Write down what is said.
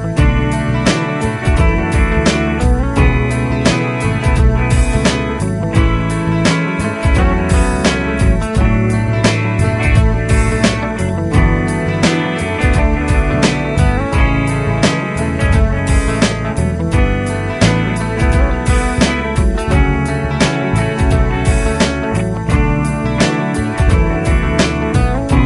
(no speech)